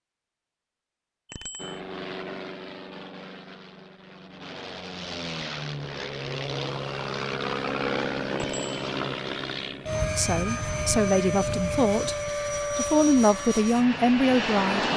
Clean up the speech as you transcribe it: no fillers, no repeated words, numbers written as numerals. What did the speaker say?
So Lady Lufton thought, to fall in love with a young embryo bride